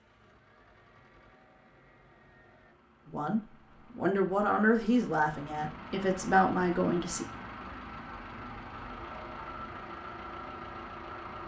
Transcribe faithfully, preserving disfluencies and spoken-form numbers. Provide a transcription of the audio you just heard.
one. Wonder what on earth he's laughing at, if it's about my going to see.